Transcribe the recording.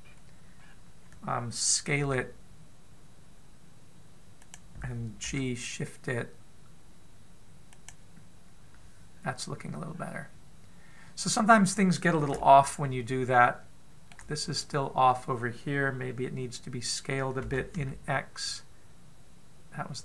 scale it and G shift it. That's looking a little better. So sometimes things get a little off when you do that. This is still off over here. Maybe it needs to be scaled a bit in X. That was